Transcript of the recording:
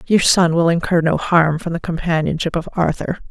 Your son will incur no harm from the companionship of Arthur.